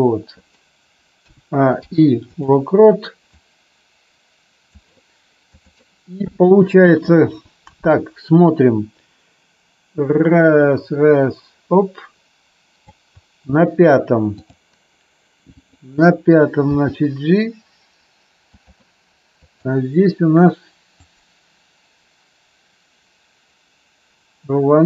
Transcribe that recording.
Вот. И workrot. И получается, так, смотрим. Раз, оп. На пятом, значит, G. А здесь у нас